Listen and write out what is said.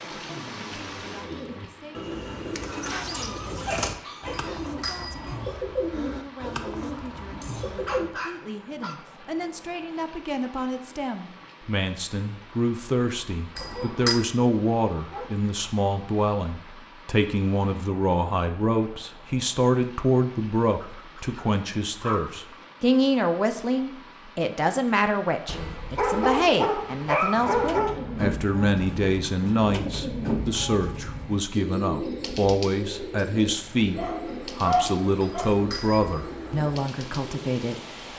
나도 생사정을 느꼈어. Everything was all together, rolling around the little creature until she was completely hidden, and then straightening up again upon its stem. Manston grew thirsty, but there was no water in the small dwelling. Taking one of the rawhide ropes, he started toward the brook to quench his thirst. Singing or whistling, it doesn't matter which. Fix and behave, and nothing else will. After many days and nights, the search was given up. Always at his feet hops a little toad brother. No longer cultivated,